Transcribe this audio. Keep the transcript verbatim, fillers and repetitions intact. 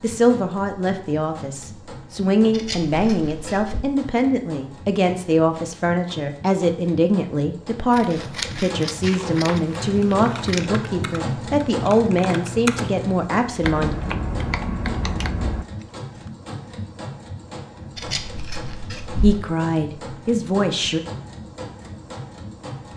The Silverheart left the office, swinging and banging itself independently against the office furniture as it indignantly departed. Pitcher seized a moment to remark to the bookkeeper that the old man seemed to get more absent-minded. He cried, his voice shook.